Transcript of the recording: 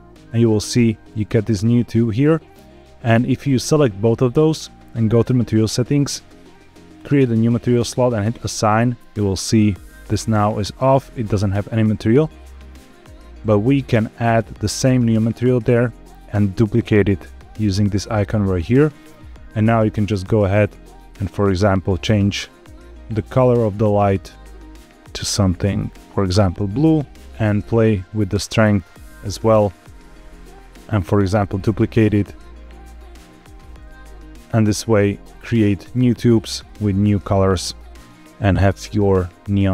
and you will see you get this new 2 here. And if you select both of those and go to material settings, create a new material slot and hit assign, you will see this now is off. It doesn't have any material, but we can add the same new material there and duplicate it using this icon right here. And now you can just go ahead and, for example, change the color of the light to something, for example, blue, and play with the strength as well. And for example, duplicate it. And this way create new tubes with new colors and have your neon